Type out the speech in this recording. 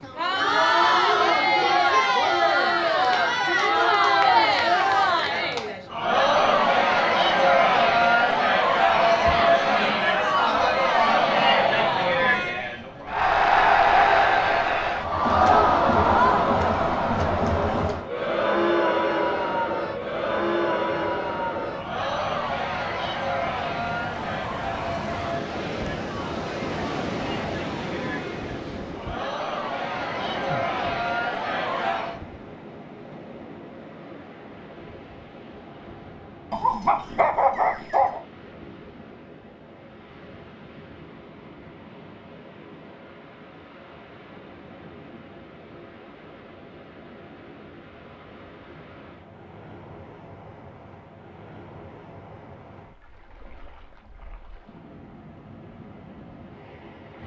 (no speech)